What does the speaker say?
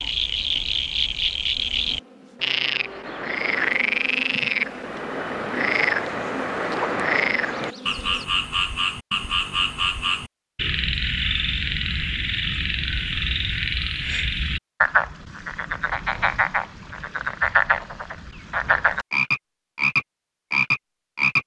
(no speech)